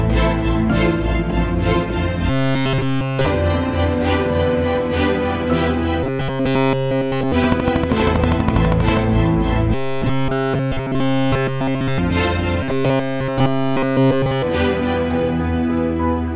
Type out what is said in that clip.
(no speech)